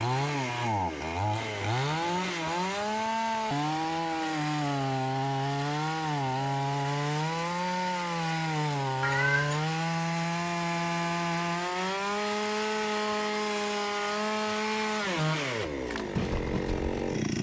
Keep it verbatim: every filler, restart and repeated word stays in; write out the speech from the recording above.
(no speech)